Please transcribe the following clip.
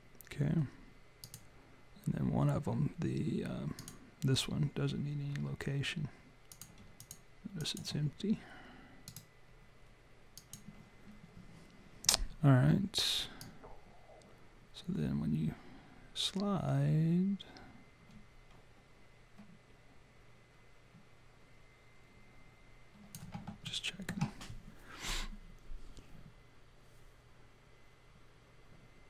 Okay. And then one of them, this one doesn't need any location. Notice it's empty. All right. So then when you slide, just checking.